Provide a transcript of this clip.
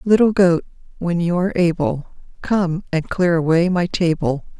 Little goat, when you are able, come and clear away my table.